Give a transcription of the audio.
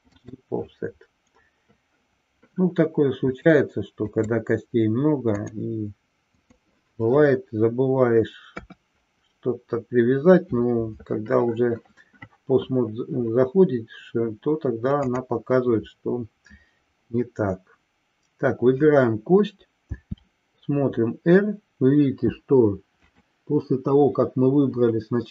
Offset. Ну, такое случается, что когда костей много, и бывает, забываешь что-то привязать, но когда уже в постмод заходишь, то тогда она показывает, что не так. Так, выбираем кость, смотрим R. Вы видите, что после того, как мы выбрали сначала